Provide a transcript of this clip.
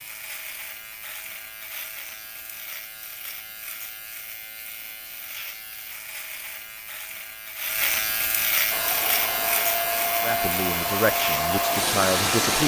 Rapidly in the direction in which the child had disappeared.